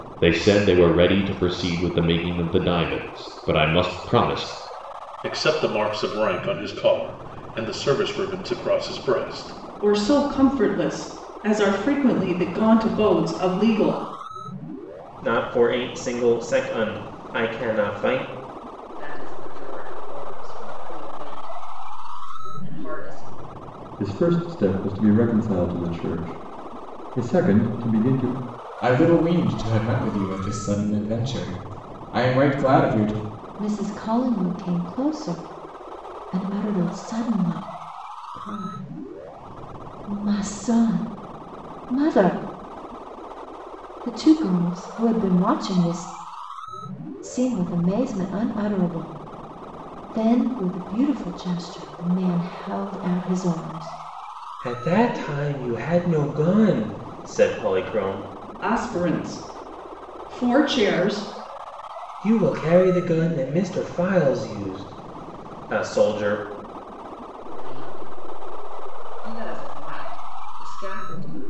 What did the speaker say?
They said they were ready to proceed with the making of the diamonds, but I must promise. Except the marks of rank on his collar, and the service ribbons across his breast. Or so comfortless, as are frequently the gaunt abodes of legal. Not for 8 single second, I cannot fight. His first step was to be reconciled to the church. His second, to begin to... I little weened to have met with you at this sudden adventure. I am right glad of your... Mrs. Collingwood came closer and uttered a sudden cry. My son! Mother! The 2 girls who had been watching this seemed with amazement unutterable. Then, with a beautiful gesture, the man held out his arms. At that time you had no gun, said Polychrome. Aspirants. 4 chairs. You will carry the gun that Mr. Files used. A soldier.